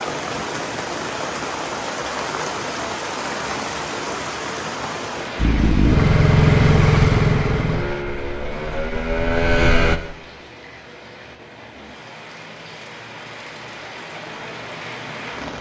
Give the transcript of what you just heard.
(no speech)